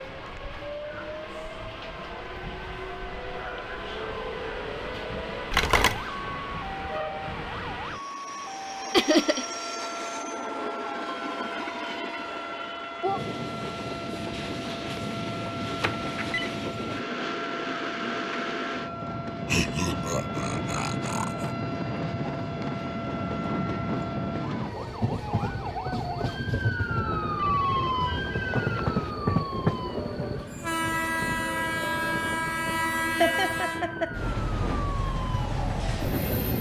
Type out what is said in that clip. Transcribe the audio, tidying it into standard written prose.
(no speech)